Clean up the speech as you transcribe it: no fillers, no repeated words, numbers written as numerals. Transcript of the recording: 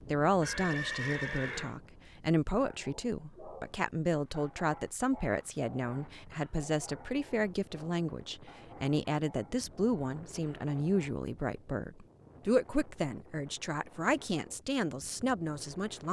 They were all astonished to hear the bird talk, and in poetry too. But Cap'n Bill told Trot that some parrots he had known had possessed a pretty fair gift of language, and he added that this blue one seemed an unusually bright bird. "Do it quick then," urged Trot, "for I can't stand those snub noses much longer."